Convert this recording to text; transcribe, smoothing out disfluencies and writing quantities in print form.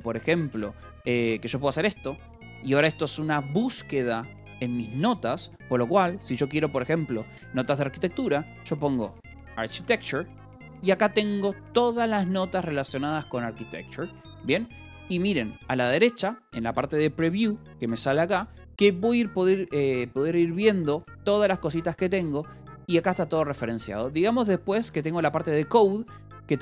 por ejemplo, que yo puedo hacer esto, y ahora esto es una búsqueda en mis notas, por lo cual, si yo quiero, por ejemplo, notas de arquitectura, yo pongo Architecture, y acá tengo todas las notas relacionadas con Architecture, ¿bien? Y miren, a la derecha, en la parte de Preview, que me sale acá, que voy a poder ir viendo todas las cositas que tengo, y acá está todo referenciado. Digamos después que tengo la parte de Code,